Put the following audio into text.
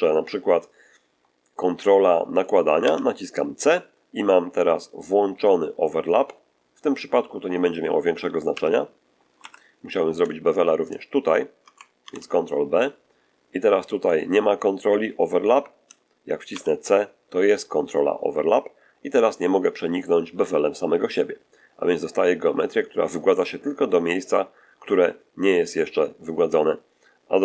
to na przykład kontrola nakładania, naciskam C i mam teraz włączony overlap. W tym przypadku to nie będzie miało większego znaczenia. Musiałem zrobić bevela również tutaj, więc Ctrl B. I teraz tutaj nie ma kontroli overlap. Jak wcisnę C, to jest kontrola overlap. I teraz nie mogę przeniknąć bevelem samego siebie. A więc dostaję geometrię, która wygładza się tylko do miejsca, które nie jest jeszcze wygładzone.